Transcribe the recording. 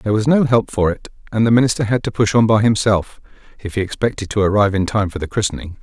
There was no help for it, and the minister had to push on by himself if he expected to arrive in time for the christening.